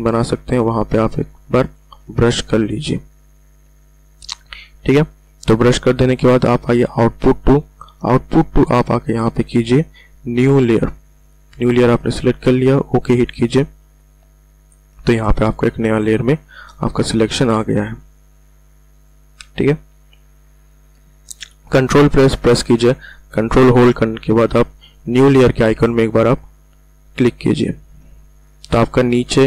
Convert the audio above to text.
बना सकते हैं, वहां पे आप एक बार ब्रश कर लीजिए। ठीक है, तो ब्रश कर देने के बाद आप आइए आउटपुट टू आप आके यहाँ पे कीजिए न्यू लेयर आपने सिलेक्ट कर लिया, ओके हिट कीजिए। तो यहाँ पे आपको एक नया लेयर में आपका सिलेक्शन आ गया है। ठीक है, कंट्रोल प्रेस कीजिए, कंट्रोल होल्ड करने के बाद आप न्यू लेयर के आइकन में एक बार आप क्लिक कीजिए, तो आपका नीचे